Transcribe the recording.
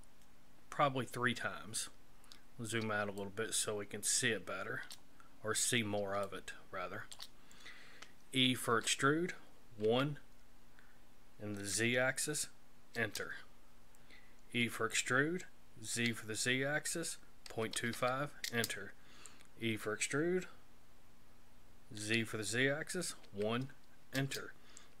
probably 3 times. We'll zoom out a little bit so we can see it better, or see more of it rather. E for extrude, 1 in the Z axis, enter. E for extrude, Z for the Z axis, 0.25, enter. E for extrude, Z for the Z axis, 1, enter.